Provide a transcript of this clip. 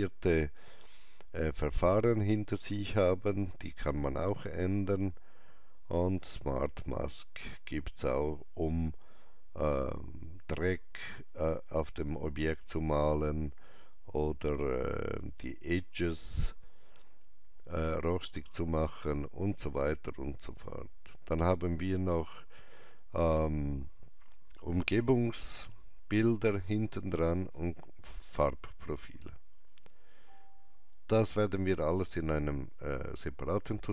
Verfahren hinter sich haben, die kann man auch ändern. Und Smart Mask gibt es auch, um Dreck auf dem Objekt zu malen oder die Edges rostig zu machen und so weiter und so fort. Dann haben wir noch Umgebungsbilder hinten dran und Farbprofile. Das werden wir alles in einem separaten